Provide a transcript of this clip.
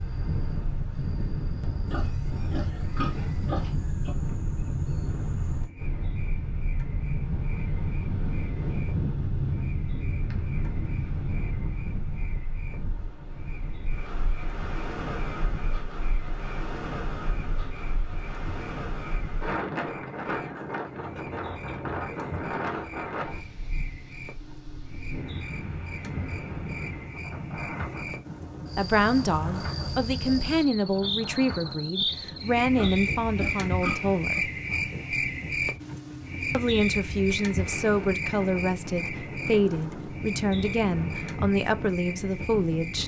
A brown dog, of the companionable retriever breed, ran in and fawned upon old Toller. Lovely interfusions of sobered color rested, faded, returned again, on the upper leaves of the foliage.